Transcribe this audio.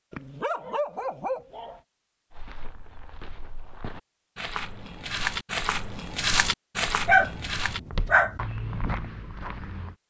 (no speech)